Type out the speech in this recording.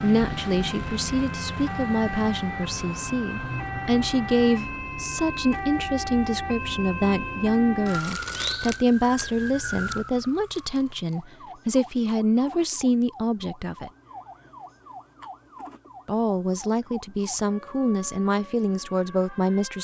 Naturally she proceeded to speak of my passion for C.C., and she gave such an interesting description of that young girl that the ambassador listened with as much attention as if he had never seen the object of it. All was likely to be some coolness in my feelings towards both my mistress